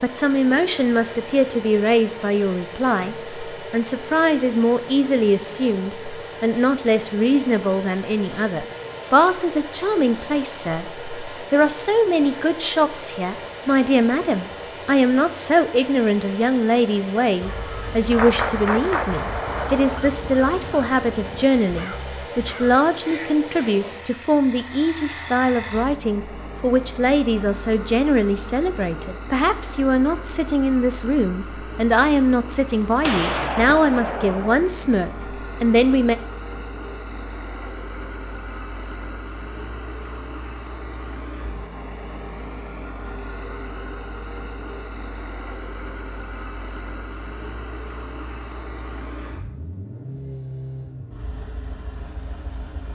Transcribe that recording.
But some emotion must appear to be raised by your reply, and surprise is more easily assumed and not less reasonable than any other. Bath is a charming place, sir. There are so many good shops here. My dear madam, I am not so ignorant of young ladies' ways as you wish to believe me. It is this delightful habit of journaling which largely contributes to form the easy style of writing for which ladies are so generally celebrated. Perhaps you are not sitting in this room, and I am not sitting by you. Now I must give one smirk, and then we may...